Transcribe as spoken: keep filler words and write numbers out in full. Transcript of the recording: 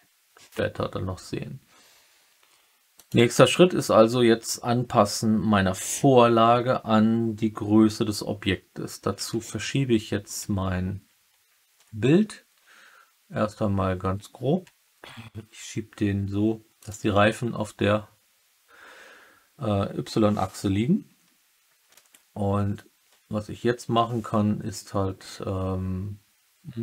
später dann noch sehen. Nächster Schritt ist also jetzt Anpassen meiner Vorlage an die Größe des Objektes. Dazu verschiebe ich jetzt mein Bild erst einmal ganz grob. Ich schiebe den so, dass die Reifen auf der äh, Y-Achse liegen. Und was ich jetzt machen kann, ist halt ähm,